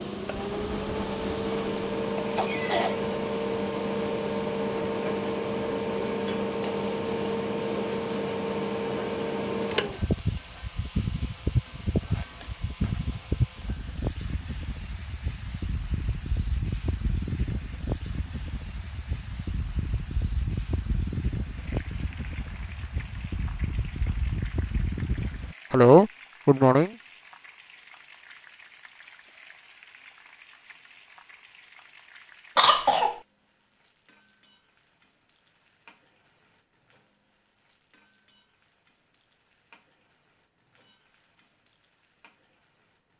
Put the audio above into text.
Hello, good morning.